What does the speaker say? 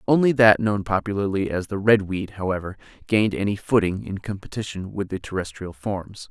Only that known popularly as the redweed, however, gained any footing in competition with the terrestrial forms.